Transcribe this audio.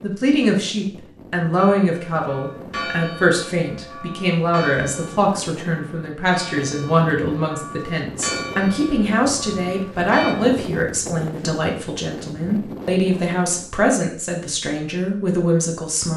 The bleating of sheep and lowing of cattle, at first faint, became louder as the flocks returned from their pastures and wandered amongst the tents. "I'm keeping house today, but I don't live here," explained the delightful gentleman. "Lady of the house present," said the stranger, with a whimsical smile.